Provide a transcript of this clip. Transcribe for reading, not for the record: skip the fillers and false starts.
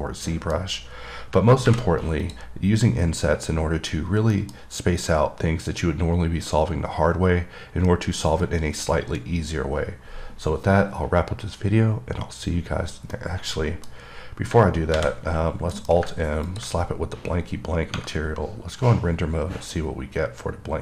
or ZBrush. But most importantly, using insets in order to really space out things that you would normally be solving the hard way in order to solve it in a slightly easier way. So with that, I'll wrap up this video and I'll see you guys. Actually, before I do that, let's Alt-M, slap it with the blanky blank material. Let's go in render mode and see what we get for the blank.